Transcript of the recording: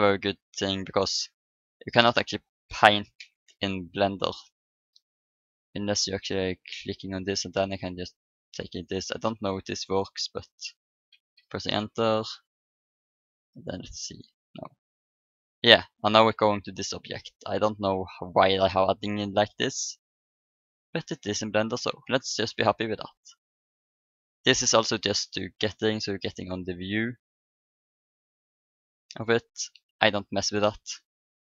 a good thing because you cannot actually paint in Blender unless you're actually clicking on this, and then I can just take this. I don't know if this works, but pressing enter, and then let's see. No. Yeah, and now we're going to this object. I don't know why I have adding it like this, but it is in Blender, so let's just be happy with that. This is also just to getting, so getting on the view of it. I don't mess with that.